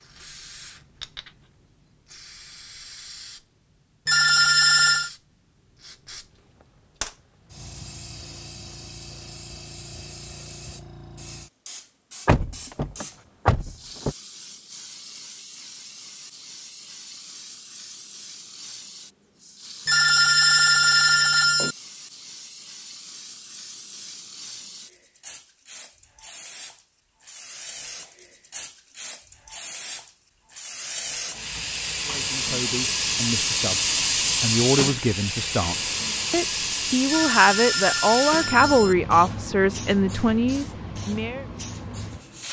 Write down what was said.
Toby and Mr. Stubbs, and the order was given to start. He will have it that all our cavalry officers in the 20s